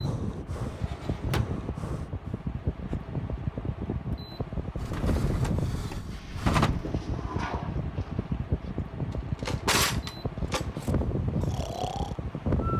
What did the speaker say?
(no speech)